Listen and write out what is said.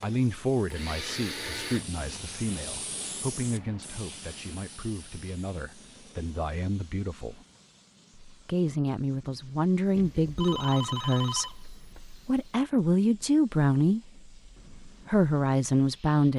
I leaned forward in my seat to scrutinize the female, hoping against hope that she might prove to be another than Diane the Beautiful. Gazing at me with those wondering big blue eyes of hers. Whatever will you do, Brownie? Her horizon was bounded